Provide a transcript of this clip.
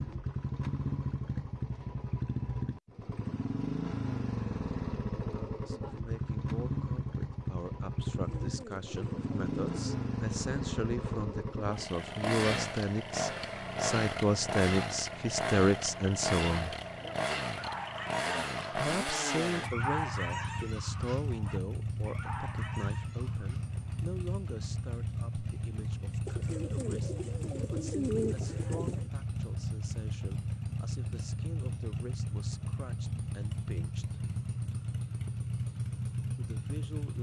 Making more concrete our abstract discussion of methods, essentially from the class of neurasthenics, psychoasthenics, hysterics, and so on. Perhaps seeing a razor in a store window or a pocket knife open no longer stirred up the image of acute risk, but simply a strong tactile sensation, as if the skin of the wrist was scratched and pinched. With a visual